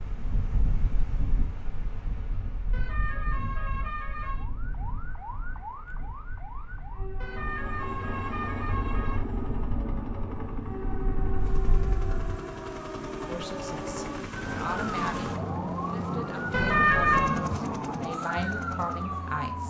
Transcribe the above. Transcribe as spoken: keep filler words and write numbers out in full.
Success. Automatic lifted up on a line with Carling's eyes.